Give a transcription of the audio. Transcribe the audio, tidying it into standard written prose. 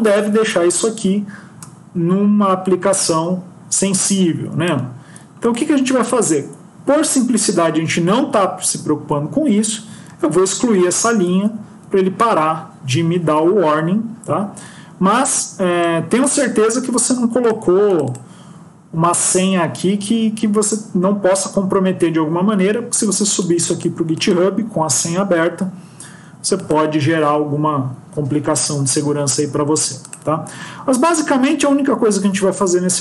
deve deixar isso aqui numa aplicação sensível, né? Então o que a gente vai fazer? Por simplicidade, a gente não está se preocupando com isso, eu vou excluir essa linha para ele parar de me dar o warning, tá? Mas tenho certeza que você não colocou uma senha aqui que você não possa comprometer de alguma maneira, porque se você subir isso aqui para o GitHub com a senha aberta, você pode gerar alguma complicação de segurança aí para você, tá? Mas basicamente a única coisa que a gente vai fazer nesse